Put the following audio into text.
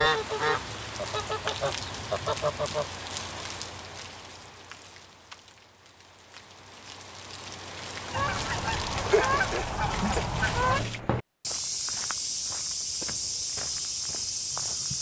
(no speech)